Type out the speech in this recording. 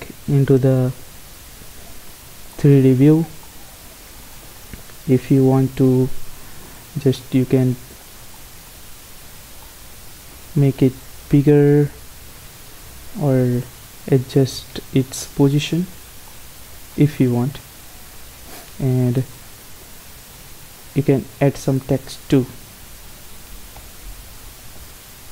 into the 3D view. If you want to, you can make it bigger or adjust its position if you want, and you can add some text too.